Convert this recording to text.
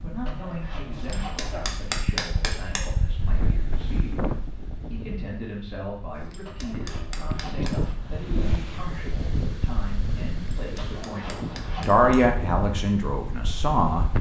Without knowing exactly how such a show or tanglefoot might be received, he contented himself by repeatedly promising that he would be punctual to the time and place appointed. Darya Alexandrovna saw